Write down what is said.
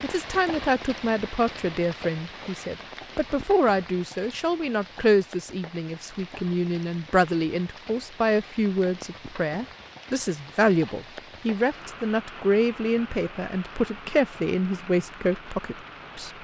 "It is time that I took my departure, dear friend," he said. "But before I do so, shall we not close this evening of sweet communion and brotherly intercourse by a few words of prayer? This is valuable." He wrapped the nut gravely in paper and put it carefully in his waistcoat pocket.